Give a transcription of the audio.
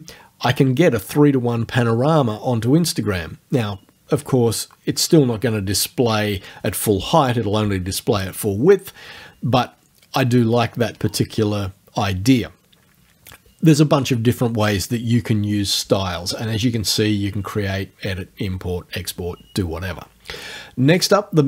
I can get a 3:1 panorama onto Instagram. Now, of course, it's still not going to display at full height. It'll only display at full width, but I do like that particular idea. There's a bunch of different ways that you can use styles, and as you can see, you can create, edit, import, export, do whatever. Next up, the